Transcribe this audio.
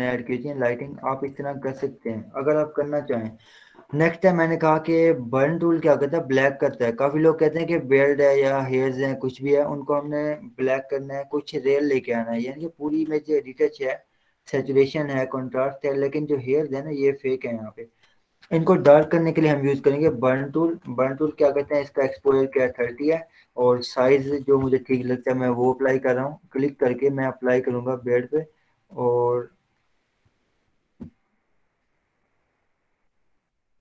Add की थी lighting, आप इस तरह कर सकते हैं अगर आप करना चाहें। नेक्स्ट है मैंने कहा कि बर्न टूल क्या करता है, ब्लैक करता है। काफ़ी लोग कहते हैं कि बेल्ड है या हेयर्स हैं कुछ भी है, उनको हमने ब्लैक करना है, कुछ रेल लेके आना है, यानी कि पूरी में जो रिटच है, सैचुरेशन है, कॉन्ट्रास्ट है, लेकिन जो हेयर्स है ना ये फेक है। यहाँ पे इनको डार्क करने के लिए हम यूज़ करेंगे बर्न टूल। बर्न टूल क्या कहते हैं, इसका एक्सपोजर क्या 30 है और साइज़ जो मुझे ठीक लगता है मैं वो अप्लाई कर रहा हूँ। क्लिक करके मैं अप्लाई करूँगा बेल्ट पे और